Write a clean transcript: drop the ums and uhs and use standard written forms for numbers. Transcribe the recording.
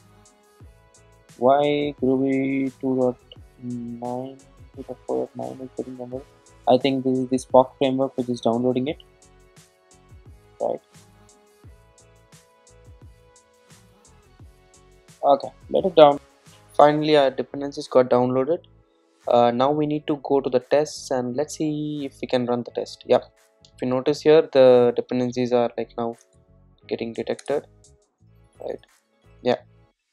Why Groovy 2.9 to the 4.9 is getting downloaded? I think this is the Spock framework which is downloading it, right? Okay, let it down. Finally, our dependencies got downloaded. Now we need to go to the tests and let's see if we can run the test. Yeah, if you notice here, the dependencies are like now getting detected, right? Yeah,